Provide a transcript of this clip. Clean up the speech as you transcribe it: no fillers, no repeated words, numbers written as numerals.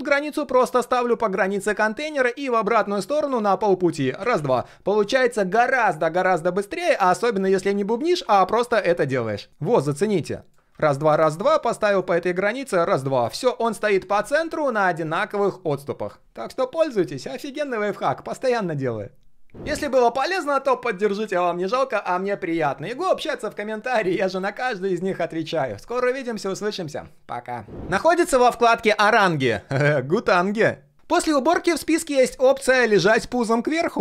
Границу просто ставлю по границе контейнера и в обратную сторону на полпути. Раз-два. Получается гораздо быстрее, а особенно если не бубнишь, а просто это делаешь. Вот, зацените. Раз-два, поставил по этой границе, раз-два. Все, он стоит по центру на одинаковых отступах. Так что пользуйтесь, офигенный лайфхак, постоянно делаю. Если было полезно, то поддержите, вам не жалко, а мне приятно. И общаться в комментарии, я же на каждый из них отвечаю. Скоро увидимся, услышимся. Пока. Находится во вкладке Оранги. Гутанги. После уборки в списке есть опция лежать пузом кверху.